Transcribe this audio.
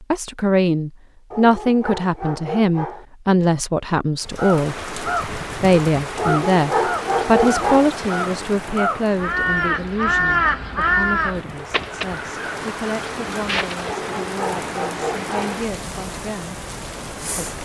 As to Corinne, nothing could happen to him unless what happens to all, failure and death. But his quality was to appear clothed in the illusion of unavoidable success. He collected wanderers to the war and came here to fight again.